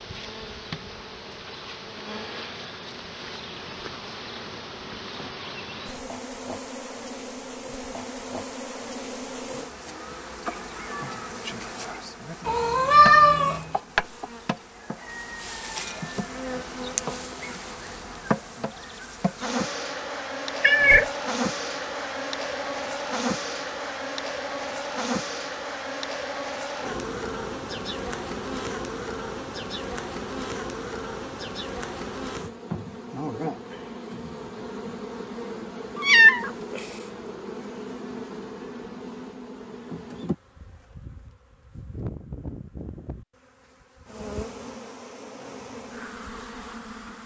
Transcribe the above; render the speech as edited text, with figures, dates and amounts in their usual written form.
(no speech)